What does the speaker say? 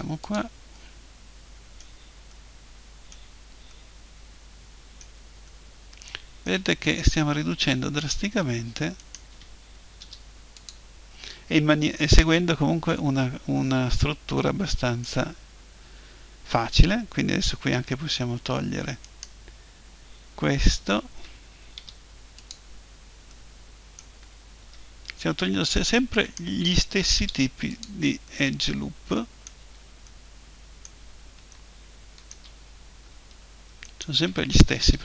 Vediamo qua. Vedete che stiamo riducendo drasticamente e seguendo comunque una struttura abbastanza facile. Quindi adesso qui anche possiamo togliere questo. Stiamo togliendo sempre gli stessi tipi di edge loop. Sono sempre gli stessi.